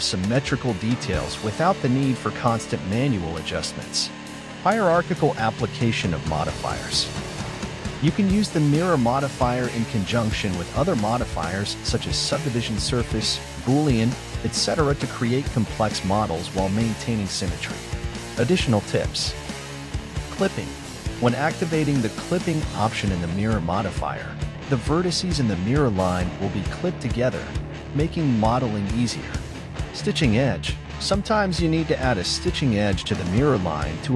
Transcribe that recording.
symmetrical details without the need for constant manual adjustments. Hierarchical application of modifiers. You can use the mirror modifier in conjunction with other modifiers such as subdivision surface, Boolean, etc. to create complex models while maintaining symmetry. Additional tips. Clipping. When activating the clipping option in the mirror modifier, the vertices in the mirror line will be clipped together, making modeling easier. Stitching edge. Sometimes you need to add a stitching edge to the mirror line to